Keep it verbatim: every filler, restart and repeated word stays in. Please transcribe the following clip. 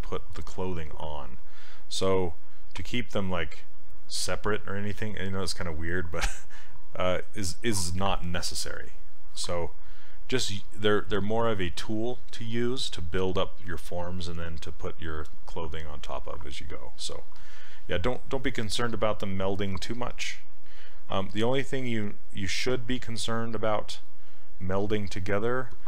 put the clothing on. So to keep them like separate or anything, and you know it's kind of weird, but uh, is is not necessary. So just they're they're more of a tool to use to build up your forms and then to put your clothing on top of as you go. So yeah, don't don't be concerned about them melding too much. Um, the only thing you you should be concerned about melding together